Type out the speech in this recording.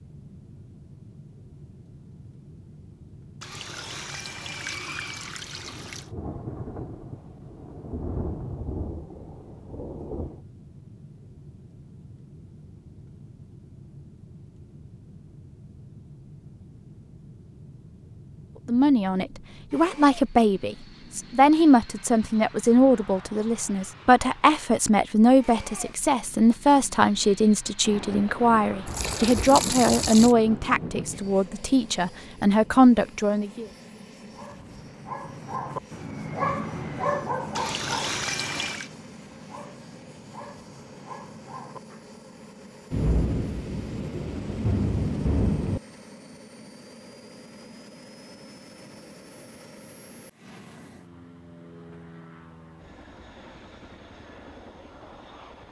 The money on it. You act like a baby." Then he muttered something that was inaudible to the listeners, but her efforts met with no better success than the first time she had instituted inquiry. She had dropped her annoying tactics toward the teacher and her conduct during the year.